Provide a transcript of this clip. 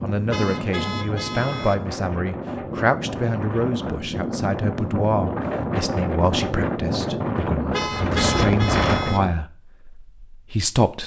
On another occasion he was found by Miss Amory crouched behind a rose bush outside her boudoir, listening while she practiced on the strains of the choir. He stopped